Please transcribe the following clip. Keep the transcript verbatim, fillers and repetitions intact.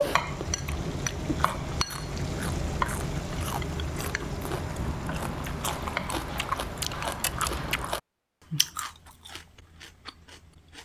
(no speech)